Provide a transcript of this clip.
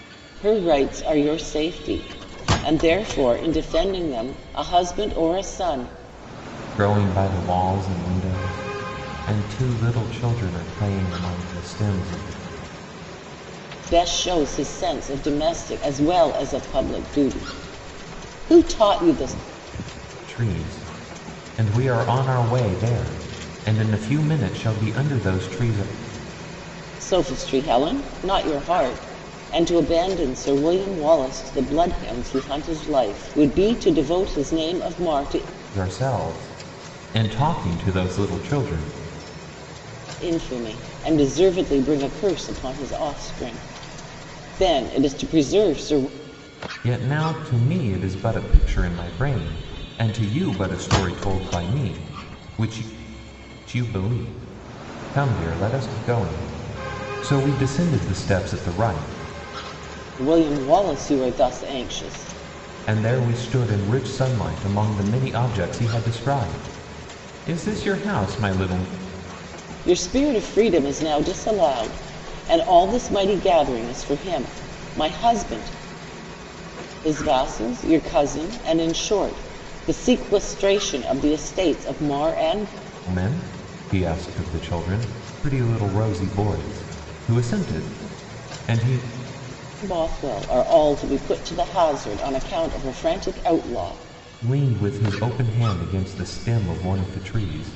Her rights are your safety, and therefore, in defending them, a husband or a son, growing by the walls and windows, and 2 little children are playing among the stems of the tree, best shows his sense of domestic as well as of public duty. Who taught you this? Trees, and we are on our way there, and in a few minutes shall be under those trees. Sophistry, Helen, not your heart. And to abandon Sir William Wallace to the bloodhounds who hunt his life would be to devote his name of Mar to ourselves, and talking to those little children. Infamy, and deservedly bring a curse upon his offspring. Then it is to preserve Sir... Yet now to me it is but a picture in my brain, and to you but a story told by me, which you believe. Come, dear, let us be going. So we descended the steps at the right. William Wallace, you are thus anxious. And there we stood in rich sunlight among the many objects he had described. Is this your house, my little... Your spirit of freedom is now disallowed, and all this mighty gathering is for him, my husband, his vassals, your cousin, and in short, the sequestration of the estates of Mar and... Men? He asked of the children, pretty little rosy boys, who assented, and he... Bothwell are all to be put to the hazard on account of a frantic outlaw. Leaned with his open hand against the stem of one of the trees.